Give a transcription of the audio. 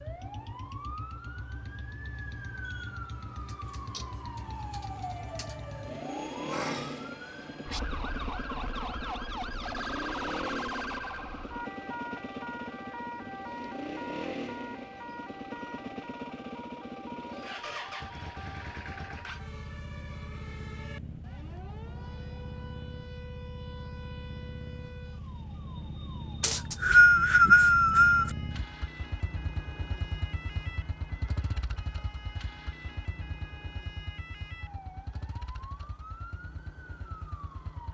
(no speech)